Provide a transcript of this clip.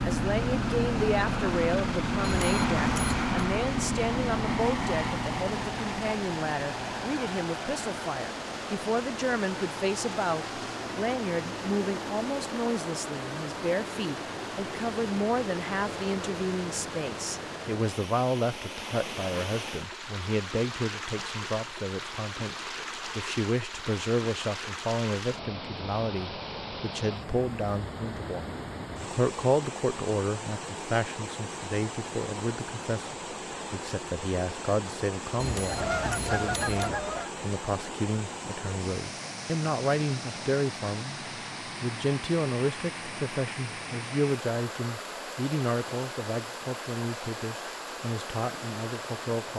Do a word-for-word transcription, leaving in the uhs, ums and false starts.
As Lang had gained the after rail of the promenade deck, a man standing on the boat deck at the head of the companion ladder greeted him with pistol fire. Before the German could face about, Lanyard, moving almost noiselessly in his bare feet, had covered more than half the intervening space. It was the vial left at the hut by her husband, when he had begged her to take some drops of its contents, if she wished to preserve herself from falling a victim to the malady which had pulled down Winterborne. The clerk called the court to order after the fashion since the days before Edward the Confessor, except that he asked God to save a commonwealth instead of the king when the prosecuting attorney rose. I am not writing of dairy farming. The genteel and aristocratic profession is eulogized in leading articles of agricultural newspapers and is taught in agricultural classes.